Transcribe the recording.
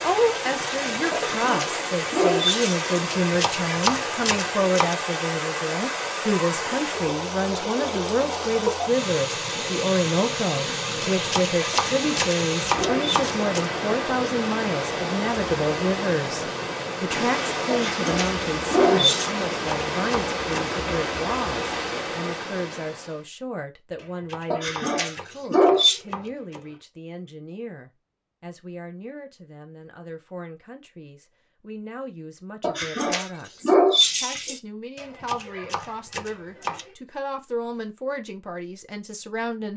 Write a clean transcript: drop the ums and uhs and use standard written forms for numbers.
"Oh, Esther, you're cross," said Sadie in a good-humored tone, coming forward after the little girl. "Through this country runs one of the world's greatest rivers, the Orinoco, which with its tributaries furnishes more than 4,000 miles of navigable rivers. The tracks cling to the mountain sides almost like vines cling to brick walls, and the curves are so short that one riding in the same coach can nearly reach the engineer. As we are nearer to them than other foreign countries, we now use much of their products." Taxi's Numidian cavalry across the river to cut off the Roman foraging parties and to surround and